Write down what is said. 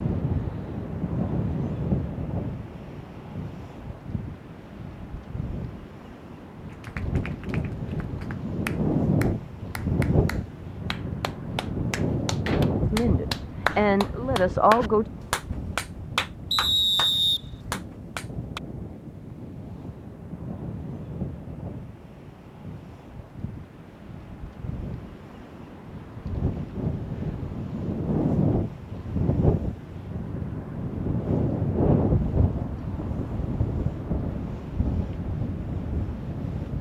Mended. And let us all go.